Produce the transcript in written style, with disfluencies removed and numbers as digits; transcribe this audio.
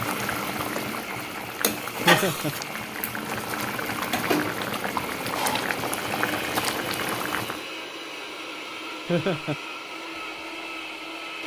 (no speech)